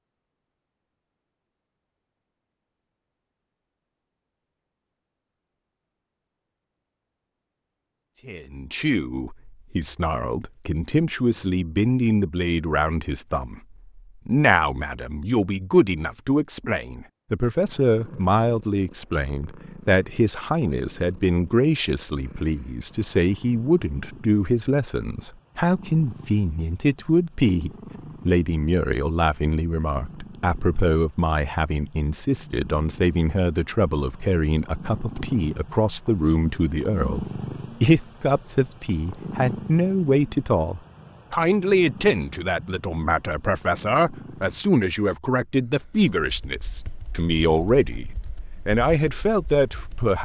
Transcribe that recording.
"Tin Chew," he snarled, contemptuously bending the blade round his thumb. "Now, madam, you'll be good enough to explain." The Professor mildly explained that His Highness had been graciously pleased to say he wouldn't do his lessons. "How convenient it would be!" Lady Muriel laughingly remarked, apropos of my having insisted on saving her the trouble of carrying a cup of tea across the room to the Earl. "If cups of tea had no weight at all." "Kindly attend to that little matter, Professor, as soon as you have corrected the feverishness to me already." And I had felt that perhaps